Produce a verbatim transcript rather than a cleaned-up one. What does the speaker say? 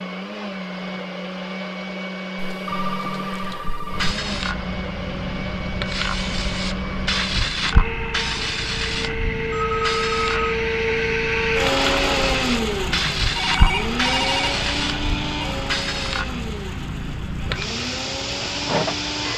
(no speech)